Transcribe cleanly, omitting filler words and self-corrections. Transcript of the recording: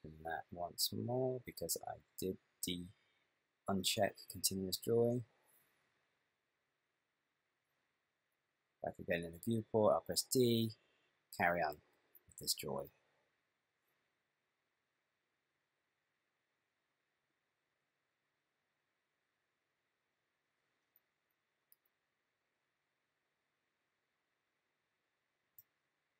open that once more because I did uncheck continuous drawing. Back again in the viewport, I'll press D, carry on with this drawing.